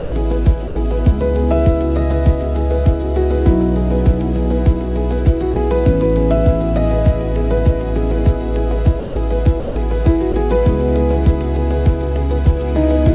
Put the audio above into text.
(no speech)